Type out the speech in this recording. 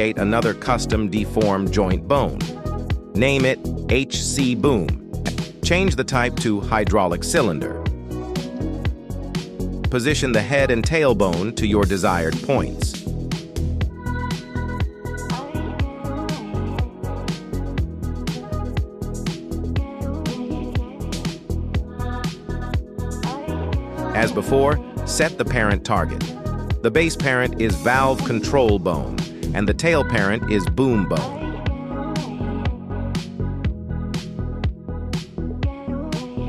create another custom deformed joint bone. Name it HC Boom. Change the type to hydraulic cylinder. Position the head and tail bone to your desired points. As before, set the parent target. The base parent is valve control bone, and the tail parent is boom bone.